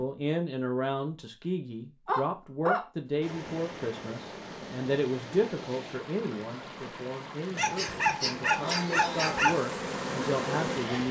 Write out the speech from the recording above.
in and around Tuskegee dropped work the day before Christmas, and that it was difficult for anyone to perform any service from the time they stopped work until after the